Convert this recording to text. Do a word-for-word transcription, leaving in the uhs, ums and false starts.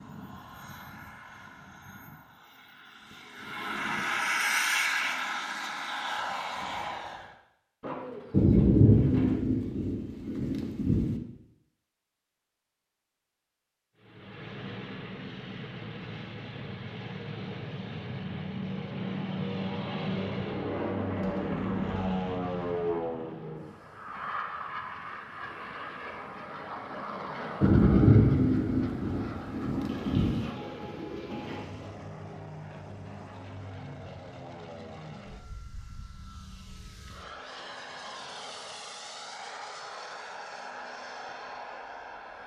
(no speech)